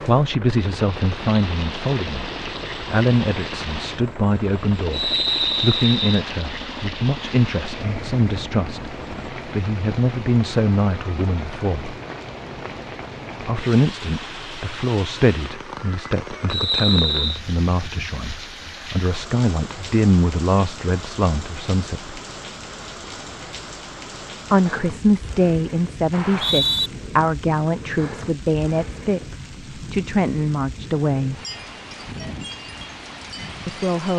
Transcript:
While she busied herself in finding and folding them, Ellen Edrickson stood by the open door, looking in at her with much interest and some distrust, for he had never been so nigh to a woman before. After an instant, the floor steadied, and he stepped into the terminal room in the master shrine, under a skylight dim with the last red slant of sunset. On Christmas Day in '76, our gallant troops with bayonets fixed to Trenton marched away. This will hold